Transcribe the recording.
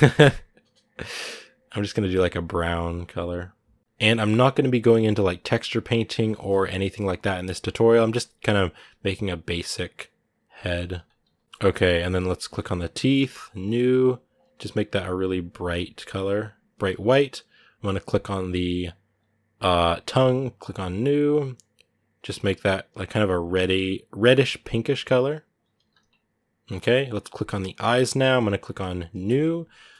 I'm just going to do like a brown color. And I'm not going to be going into like texture painting or anything like that in this tutorial. I'm just kind of making a basic head. Okay, and then let's click on the teeth, new, just make that a really bright color, bright white. I'm going to click on the tongue, click on new, just make that like kind of a reddish pinkish color. Okay, let's click on the eyes now. I'm going to click on new.